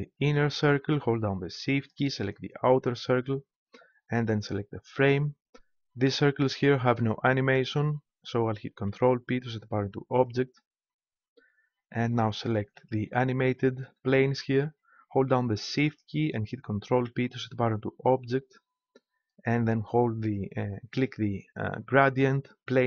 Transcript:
the inner circle, hold down the Shift key, select the outer circle, and then select the frame. These circles here have no animation, so I'll hit Ctrl P to set the parent to object. And now select the animated planes here, hold down the Shift key and hit Ctrl P to set the parent to object, and then click the gradient plane